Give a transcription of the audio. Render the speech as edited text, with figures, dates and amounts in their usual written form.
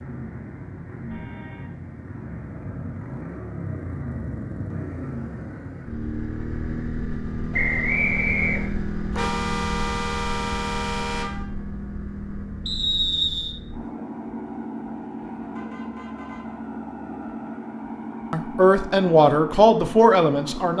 Earth, and water, called the four elements, are